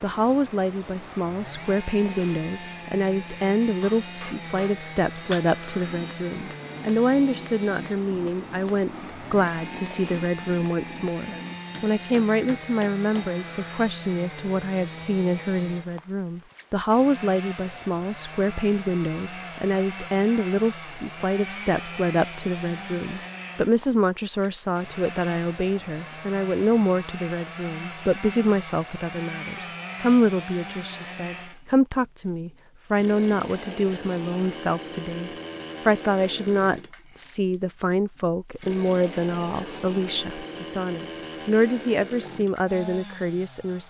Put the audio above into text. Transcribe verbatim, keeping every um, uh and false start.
The hall was lighted by small, square-paned windows, and at its end a little flight of steps led up to the Red Room. And though I understood not her meaning, I went, glad, to see the Red Room once more. When I came rightly to my remembrance, they questioned me as to what I had seen and heard in the Red Room. The hall was lighted by small, square-paned windows, and at its end a little flight of steps led up to the Red Room. But Missus Montresor saw to it that I obeyed her, and I went no more to the Red Room, but busied myself with other matters. "Come, little Beatrice," she said, "come talk to me, for I know not what to do with my lone self to-day." For I thought I should not see the fine folk, and more than all, Alicia, dishonoured. Nor did he ever seem other than a courteous and respectful